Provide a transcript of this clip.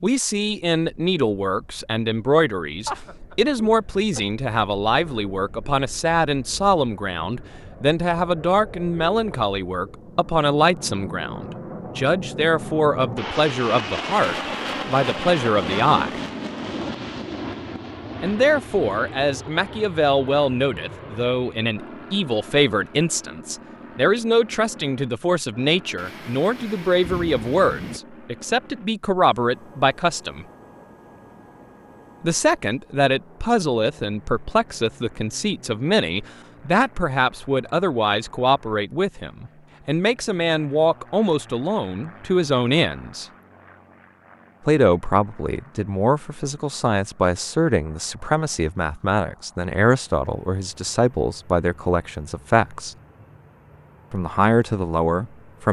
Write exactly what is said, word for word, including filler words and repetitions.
We see in needleworks and embroideries, it is more pleasing to have a lively work upon a sad and solemn ground than to have a dark and melancholy work upon a lightsome ground. Judge therefore of the pleasure of the heart by the pleasure of the eye. And therefore, as Machiavel well noteth, though in an evil-favored instance, there is no trusting to the force of nature, nor to the bravery of words, except it be corroborate by custom. The second, that it puzzleth and perplexeth the conceits of many, that perhaps would otherwise cooperate with him, and makes a man walk almost alone to his own ends. Plato probably did more for physical science by asserting the supremacy of mathematics than Aristotle or his disciples by their collections of facts. From the higher to the lower,